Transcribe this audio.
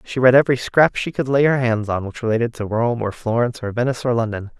She read every scrap she could lay her hands on which related to Rome or Florence or Venice or London.